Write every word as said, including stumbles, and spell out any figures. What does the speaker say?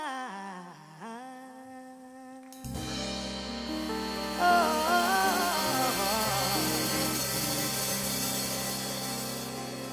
(no speech)